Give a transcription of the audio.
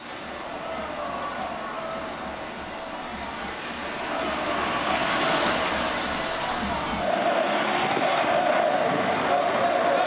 (no speech)